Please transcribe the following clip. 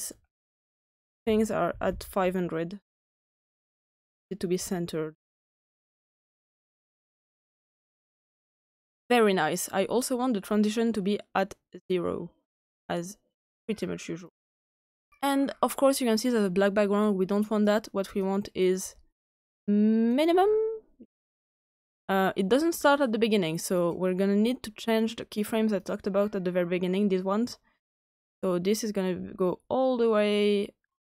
things are at 500. Need to be centered. Very nice. I also want the transition to be at 0, as pretty much usual. And of course you can see that the black background, we don't want that. What we want is minimum. It doesn't start at the beginning, so we're gonna need to change the keyframes I talked about at the very beginning, these ones. So this is gonna go all the way